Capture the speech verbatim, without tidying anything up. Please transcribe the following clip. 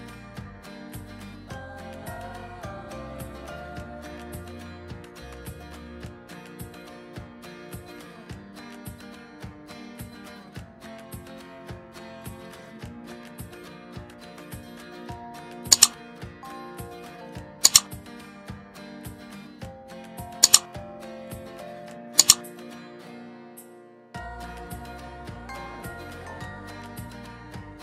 (no speech)